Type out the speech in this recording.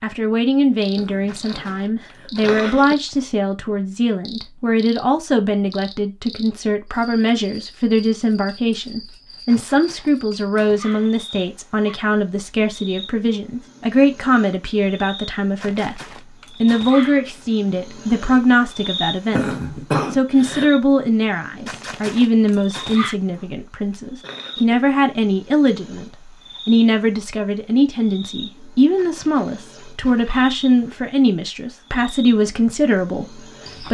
After waiting in vain during some time, they were obliged to sail towards Zealand, where it had also been neglected to concert proper measures for their disembarkation, and some scruples arose among the states on account of the scarcity of provisions. A great comet appeared about the time of her death, and the vulgar esteemed it the prognostic of that event. So considerable in their eyes are even the most insignificant princes. He never had any illegitimate, and he never discovered any tendency, even the smallest, toward a passion for any mistress. Capacity was considerable,